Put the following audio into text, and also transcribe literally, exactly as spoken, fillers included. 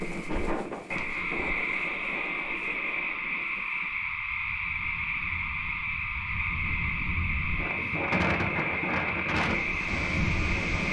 (no speech)